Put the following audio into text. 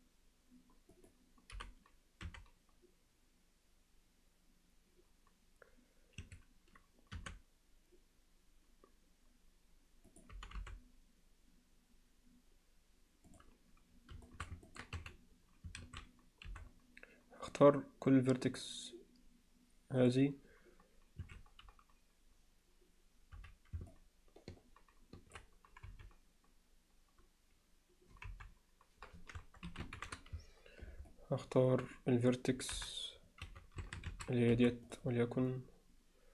اختار كل فيرتكس هذه اختار الفيرتكس اللي هي ديت وليكن